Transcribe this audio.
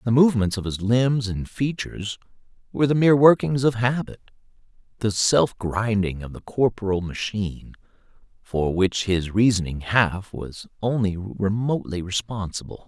The movements of his limbs and features were the mere workings of habit, the self-grinding of the corporal machine, for which his reasoning half was only remotely responsible.